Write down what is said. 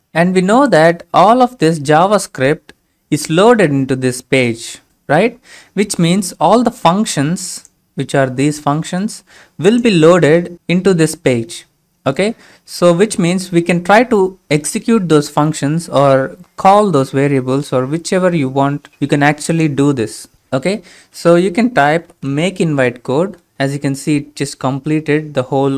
And we know that all of this JavaScript is loaded into this page, right? Which means all the functions, which are these functions, will be loaded into this page. Okay, so which means we can try to execute those functions or call those variables or whichever you want. You can actually do this. Okay, so you can type make invite code. As you can see, it just completed the whole